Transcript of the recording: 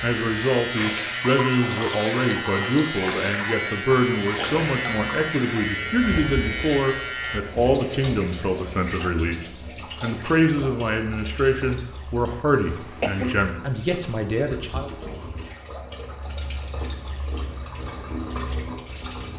As a result, the revenues were already quadrupled, and yet the burden was so much more equitably distributed than before that all the kingdom felt a sense of relief, and the praises of my administration were hearty and general. And yet, my dear, the child...